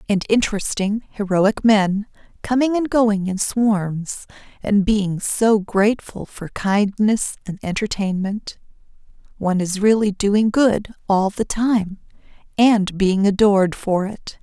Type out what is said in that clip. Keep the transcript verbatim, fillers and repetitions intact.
and interesting, heroic men, coming and going in swarms, and being so grateful for kindness and entertainment. One is really doing good all the time, and being adored for it.